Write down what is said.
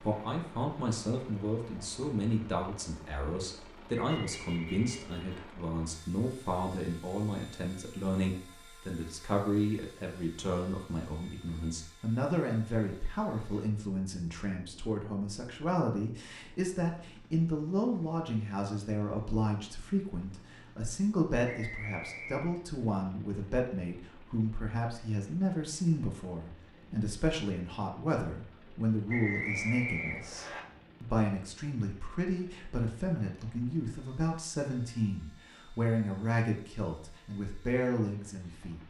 For I found myself involved in so many doubts and errors that I was convinced I had advanced no farther in all my attempts at learning than the discovery at every turn of my own ignorance. Another and very powerful influence in tramps toward homosexuality is that in the low lodging houses they are obliged to frequent, a single bed is perhaps doubled to one with a bedmate whom perhaps he has never seen before, and especially in hot weather, when the rule is nakedness, by an extremely pretty but effeminate-looking youth of about 17, wearing a ragged kilt and with bare legs and feet.